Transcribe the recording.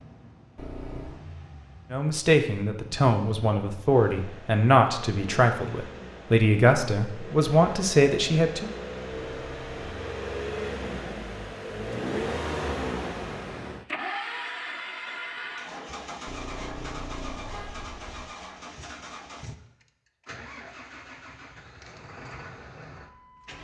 No mistaking that the tone was one of authority, and not to be trifled with. Lady Augusta was wont to say that she had two.